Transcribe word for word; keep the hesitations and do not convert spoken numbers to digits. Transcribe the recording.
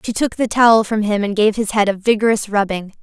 She took the towel from him and gave his head a vigorous rubbing.